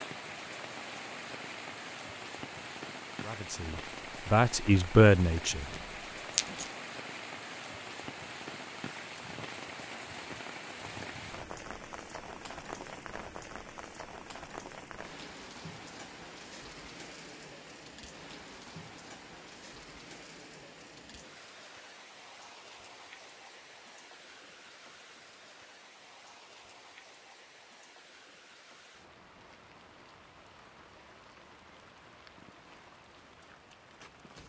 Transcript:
Gravity. That is bird nature.